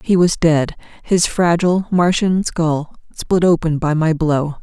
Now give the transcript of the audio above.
He was dead, his fragile Martian skull split open by my blow.